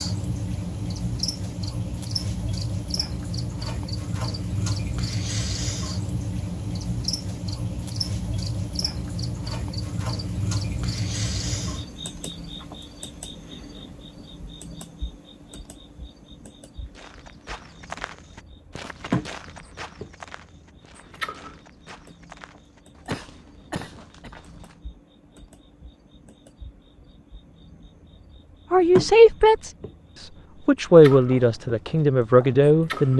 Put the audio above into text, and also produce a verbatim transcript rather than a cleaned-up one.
Are you safe, Betsy? Which way will lead us to the kingdom of Ruggido, the